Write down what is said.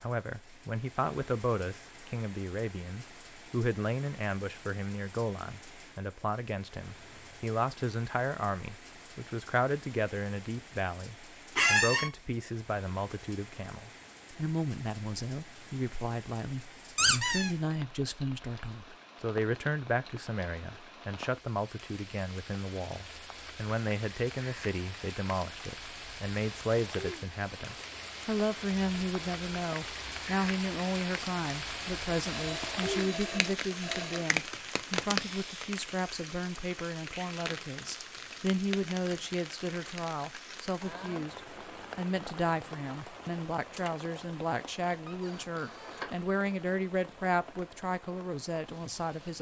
However, when he fought with Obodas, king of the Arabians, who had lain in ambush for him near Golan, and a plot against him, he lost his entire army, which was crowded together in a deep valley, and broken to pieces by the multitude of camels. "In a moment, mademoiselle," he replied lightly. "My friend and I have just finished our talk." So they returned back to Samaria, and shut the multitude again within the wall. And when they had taken the city, they demolished it, and made slaves of its inhabitants. Her love for him he would never know. Now he knew only her crime, but presently, when she would be convicted and condemned, confronted with a few scraps of burned paper and a torn letter case, then he would know that she had stood her trial, self-accused, and meant to die for him, in black trousers and black shag woollen shirt, and wearing a dirty red cap with tricolour rosette on the side of his